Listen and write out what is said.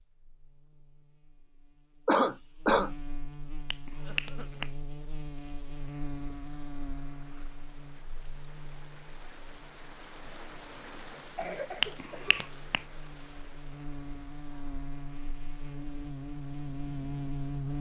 (no speech)